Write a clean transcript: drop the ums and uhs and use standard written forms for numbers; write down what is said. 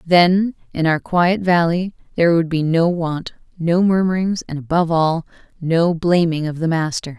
Then, in our quiet valley, there would be no want, no murmurings, and above all, no blaming of the master.